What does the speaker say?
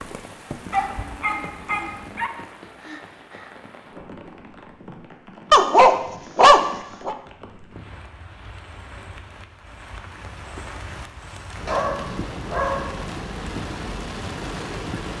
(no speech)